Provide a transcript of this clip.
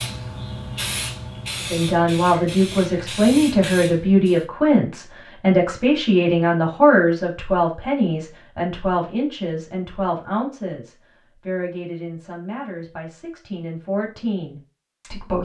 Been done while the Duke was explaining to her the beauty of quints and expatiating on the horrors of 12 pennies and 12 inches and 12 ounces, variegated in some matters by 16 and 14.